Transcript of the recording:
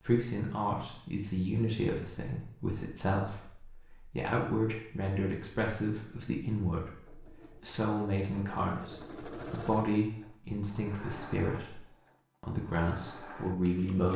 Truth in art is the unity of a thing with itself, the outward rendered expressive of the inward, the soul made incarnate, the body instinct with spirit. On the grass will really low.